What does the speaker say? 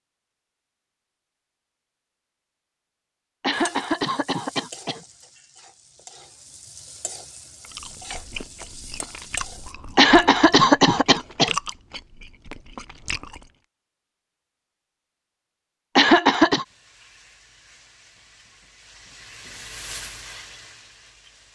(no speech)